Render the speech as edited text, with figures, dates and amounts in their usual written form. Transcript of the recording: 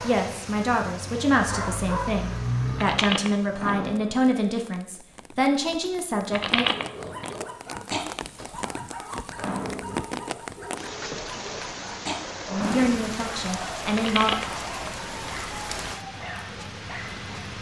Yes, my daughters, which amounts to the same thing, that gentleman replied in a tone of indifference. Then, changing the subject, yearning affection and involved